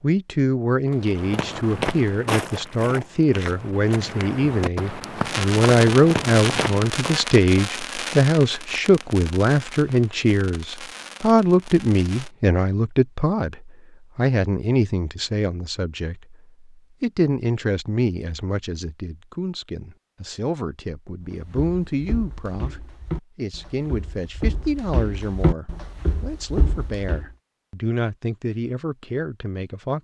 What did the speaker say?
We two were engaged to appear at the Star Theatre Wednesday evening, and when I rode out onto the stage, the house shook with laughter and cheers. Pod looked at me, and I looked at Pod. I hadn't anything to say on the subject. It didn't interest me as much as it did Coonskin. A silver tip would be a boon to you, Prof. Its skin would fetch $50 or more. Let's look for Bear. I do not think that he ever cared to make a fox